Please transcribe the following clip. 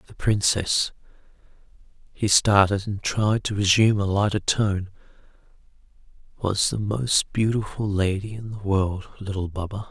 The princess. He started and tried to resume a lighter tone. Was the most beautiful lady in the world, little Baba.